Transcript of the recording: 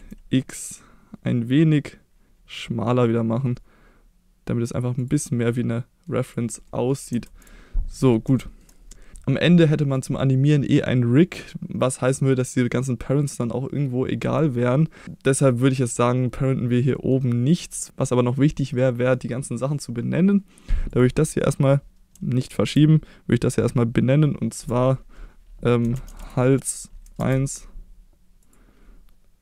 X ein wenig schmaler wieder machen, damit es einfach ein bisschen mehr wie eine Reference aussieht. So, gut. Am Ende hätte man zum Animieren ein Rig, was heißen würde, dass die ganzen Parents dann auch irgendwo egal wären. Deshalb würde ich jetzt sagen, parenten wir hier oben nichts. Was aber noch wichtig wäre, die ganzen Sachen zu benennen. Da würde ich das hier erstmal nicht verschieben, würde ich das hier erstmal benennen, und zwar Hals 1